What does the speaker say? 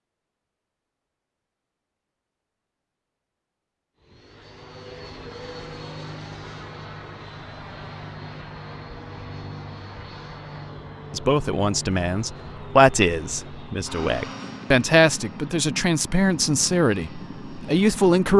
Both at once demands, "What is, Mr. Wegg?" Fantastic, but there's a transparent sincerity, a youthful encouragement.